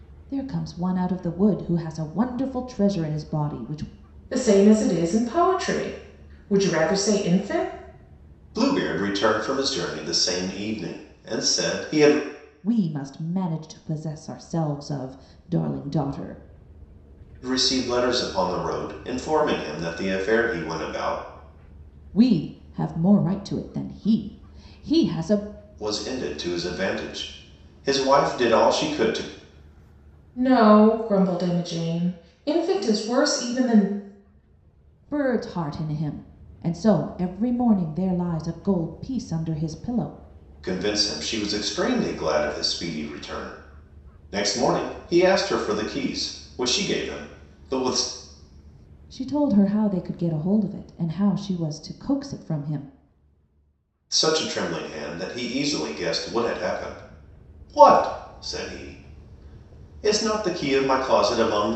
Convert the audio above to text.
There comes one out of the wood who has a wonderful treasure in his body, which... The same as it is in poetry. Would you rather say infant? Bluebeard returned from his journey the same evening, and said he had... We must manage to possess ourselves of, darling daughter. Received letters upon the road, informing him that the affair he went about... We have more right to it than he. He has a... was ended to his advantage. His wife did all she could to... No, grumbled Imogen. Infant is worse even than... Bird's heart in him. And so every morning there lies a gold piece under his pillow. Convinced him she was extremely glad of his speedy return. Next morning he asked her for the keys, which she gave him, but with... She told her how they could get a hold of it, and how she was to coax it from him. Such a trembling hand that he easily guessed what had happened. What? Said he. Is not the key of my closet among